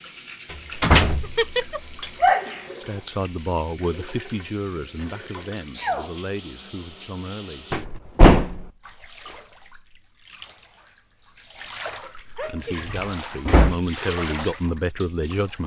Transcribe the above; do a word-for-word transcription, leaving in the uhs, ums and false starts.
Outside the bar were the fifty jurors, and back of them were the ladies who had come early. And whose gallantry had momentarily gotten the better of their judgment.